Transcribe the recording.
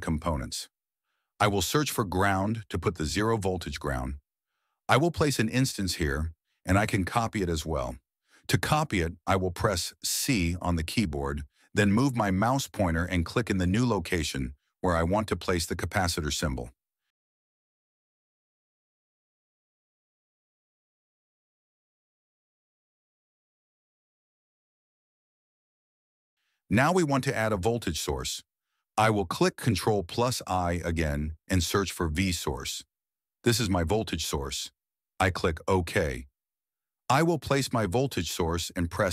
components. I will search for ground to put the 0 voltage ground. I will place an instance here, and I can copy it as well. To copy it, I will press C on the keyboard, then move my mouse pointer and click in the new location where I want to place the capacitor symbol. Now we want to add a voltage source. I will click Ctrl+I again and search for V source. This is my voltage source. I click OK. I will place my voltage source and press